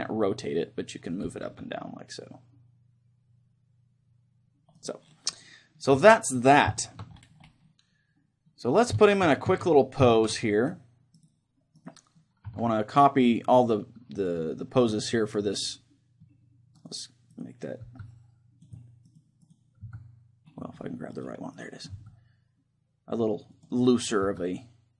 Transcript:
rotate it, but you can move it up and down like so. So that's that. So let's put him in a quick little pose here. I want to copy all the poses here for this. Let's make that. Well, if I can grab the right one, there it is. A little looser of a